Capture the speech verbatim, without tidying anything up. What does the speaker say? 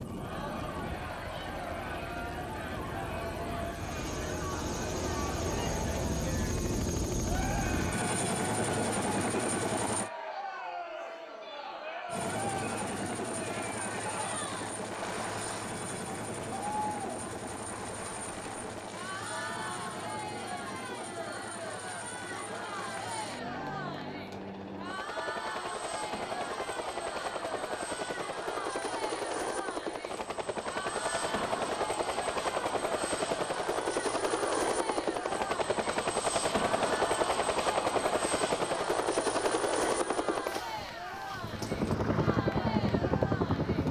(no speech)